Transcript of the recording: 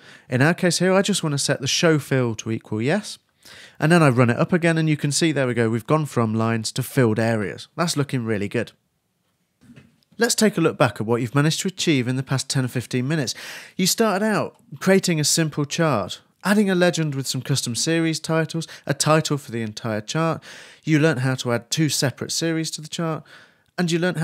In our case here, I just want to set the show fill to equal yes. And then I run it up again, and you can see, there we go, we've gone from lines to filled areas. That's looking really good. Let's take a look back at what you've managed to achieve in the past 10 or 15 minutes. You started out creating a simple chart, adding a legend with some custom series titles, a title for the entire chart. You learnt how to add 2 separate series to the chart, and you learnt